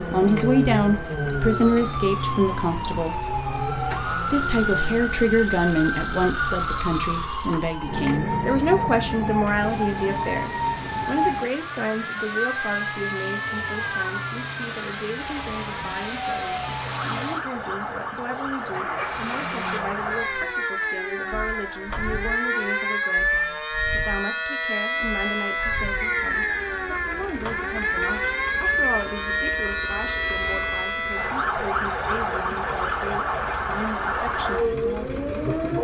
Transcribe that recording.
On his way down, the prisoner escaped from the constable. This type of hair-trigger gunman at once fled the country when Begbie came. There was no question of the morality of the affair. One of the greatest signs of the real progress we have made since those times seems to be that our daily concerns of buying and selling, eating and drinking, whatsoever we do, are more tested by the real practical standard of our religion than they were in the days of our grandfather. But thou must take care, and mind the nights he says he'll come. That's fine words that come for naught. After all, it was ridiculous that I should feel mortified because he supposed me crazy and unthought of, claims affectionately yours.